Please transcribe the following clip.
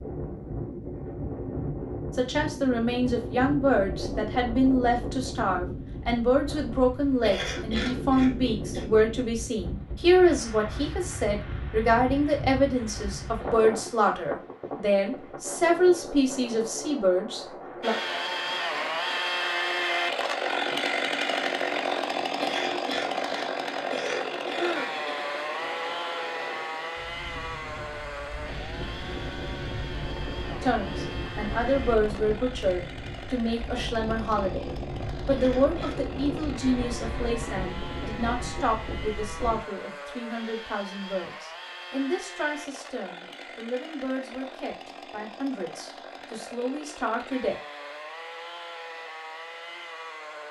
such as the remains of young birds that had been left to starve, and birds with broken legs and deformed beaks were to be seen. Here is what he has said regarding the evidences of bird slaughter. Then, several species of seabirds, terns, and other birds were butchered to make a Schlemmer holiday. But the work of the evil genius of Laysan did not stop with the slaughter of 300,000 birds. In this tri-system, the living birds were kept by hundreds to slowly starve to death.